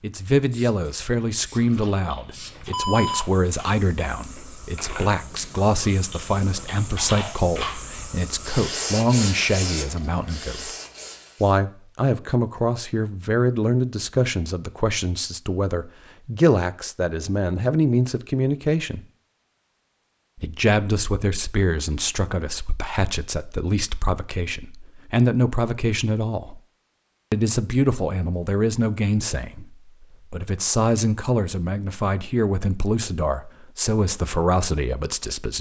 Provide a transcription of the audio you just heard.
Its vivid yellows fairly screamed aloud. Its whites were as eiderdown, its blacks glossy as the finest anthracite coal, and its coat long and shaggy as a mountain goat. Why, I have come across here varied learned discussions of the question as to whether Gilacs, that is men, have any means of communication. They jabbed us with their spears and struck at us with the hatchets at the least provocation, and at no provocation at all. It is a beautiful animal, there is no gainsaying. But if its size and colors are magnified here within Pellucidar, so is the ferocity of its disposition.